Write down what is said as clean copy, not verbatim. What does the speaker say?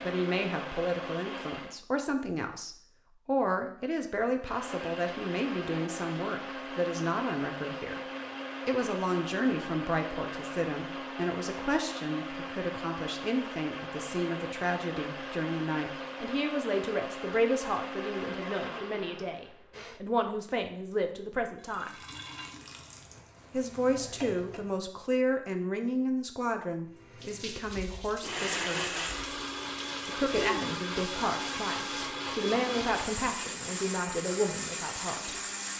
but he may have political influence or something else. Or it is barely possible that he may be doing some work that is not on record here. It was a long journey from Brideport to Sidham, and it was a question if he could accomplish anything at the scene of the tragedy during the night. And here was laid to rest the bravest heart that England had known for many a day, and one whose fame has lived to the present time. His voice, too, the most clear and ringing in the squadron, is become a hoarse whisper. The crooked atoms of Descartes triumphed. To the man without compassion was united a woman without heart.